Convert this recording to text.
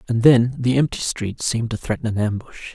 And then the empty street seemed to threaten an ambush.